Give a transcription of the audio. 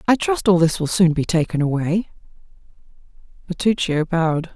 I trust all this will soon be taken away." Bertuccio bowed.